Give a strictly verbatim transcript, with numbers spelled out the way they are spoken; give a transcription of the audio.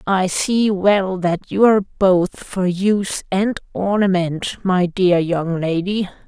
I see well that you are both for use and ornament, my dear young lady.